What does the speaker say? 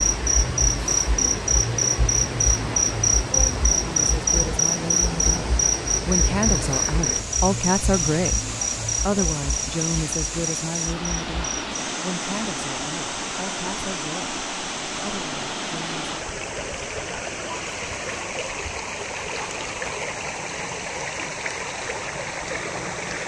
When candles are out, all cats are gray. Otherwise, Joan is as good as my lady in the dark. When candles are out, all cats are gray. Otherwise, Joan is